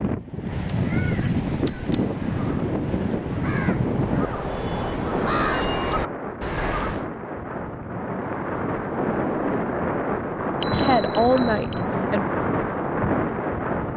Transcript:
Head all night and